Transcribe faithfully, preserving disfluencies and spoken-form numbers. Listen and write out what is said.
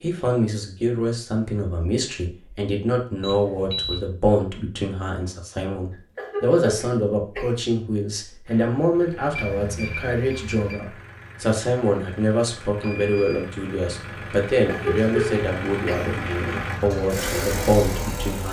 He found Missus Gilroy something of a mystery and did not know what was the bond between her and Sir Simon. There was a sound of approaching wheels, and a moment afterwards a carriage drove up. Sir Simon had never spoken very well of Julius, but then he rarely said a good word of Julia or what was the bond between her